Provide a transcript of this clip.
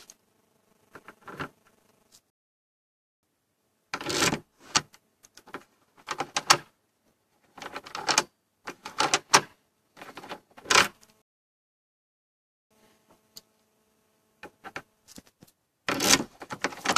(no speech)